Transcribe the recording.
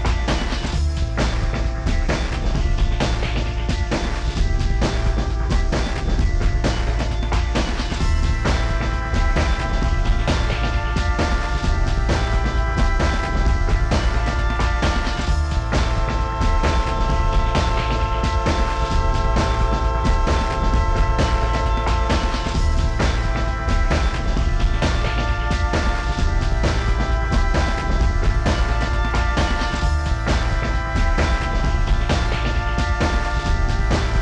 (no speech)